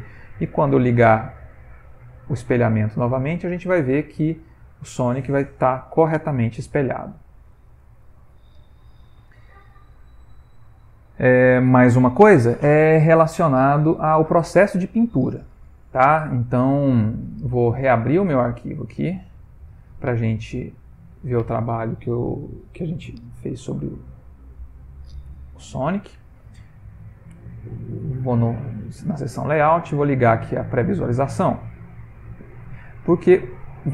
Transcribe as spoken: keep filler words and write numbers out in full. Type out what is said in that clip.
E quando eu ligar o espelhamento novamente, a gente vai ver que o Sonic vai estar corretamente espelhado. É, mais uma coisa é relacionado ao processo de pintura. Tá? Então, vou reabrir o meu arquivo aqui para a gente ver o trabalho que, eu, que a gente fez sobre o Sonic. Vou no, na seção Layout e vou ligar aqui a pré-visualização. Porque